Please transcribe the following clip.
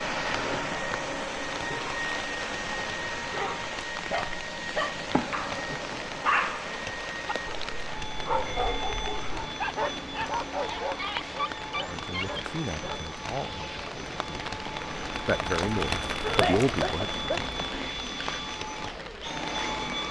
That very morning, but the old people had